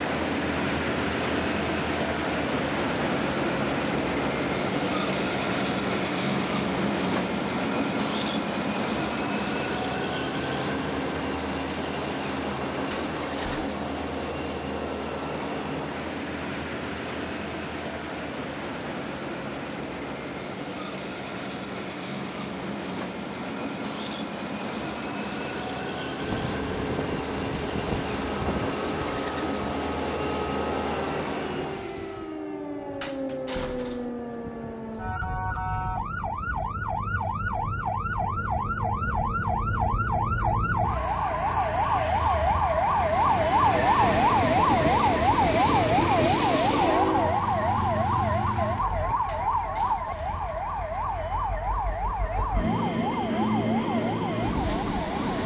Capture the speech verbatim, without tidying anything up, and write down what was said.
(no speech)